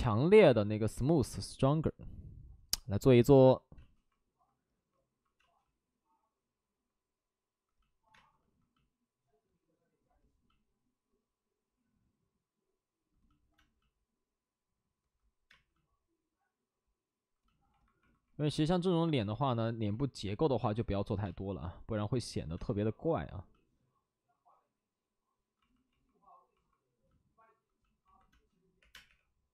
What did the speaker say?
强烈的那个 smooth stronger， 来做一做。因为其实像这种脸的话呢，脸部结构的话就不要做太多了啊，不然会显得特别的怪啊。